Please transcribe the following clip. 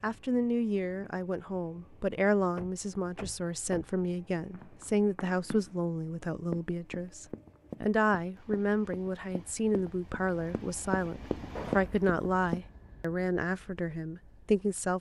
After the new year, I went home, but ere long Mrs. Montresor sent for me again, saying that the house was lonely without little Beatrice. And I, remembering what I had seen in the blue parlour, was silent, for I could not lie. I ran after him, thinking